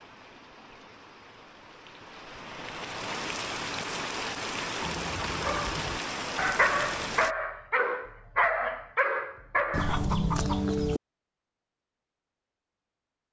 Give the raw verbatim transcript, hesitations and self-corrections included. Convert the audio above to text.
(no speech)